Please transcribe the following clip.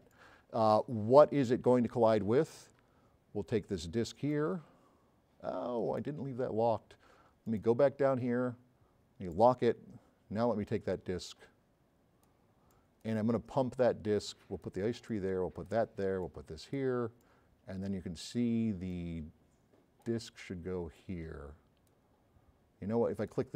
What is it going to collide with? We'll take this disc here. Oh, I didn't leave that locked. Let me go back down here. Let me lock it. Now let me take that disc. And I'm going to pump that disc. We'll put the ice tree there. We'll put that there. We'll put this here. And then you can see the disc should go here. You know what? If I click